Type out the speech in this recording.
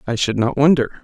I should not wonder.